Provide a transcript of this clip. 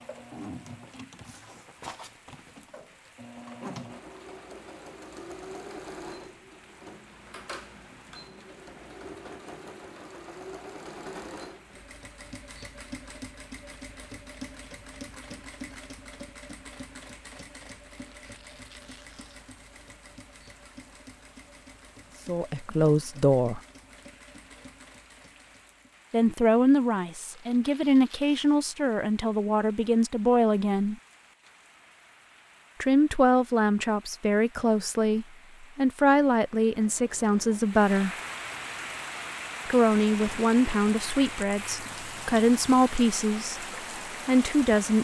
So a closed door. Then throw in the rice and give it an occasional stir until the water begins to boil again. Trim 12 lamb chops very closely and fry lightly in 6 ounces of butter. Macaroni with 1 pound of sweetbreads, cut in small pieces, and 2 dozen